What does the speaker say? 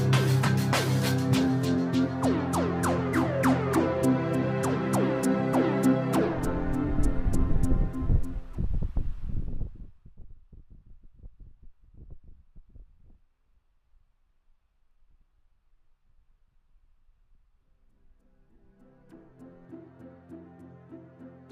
(no speech)